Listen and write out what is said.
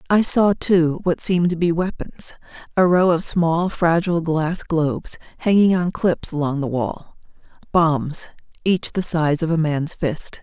I saw, too, what seemed to be weapons, a row of small, fragile glass globes hanging on clips along the wall. Bombs, each the size of a man's fist.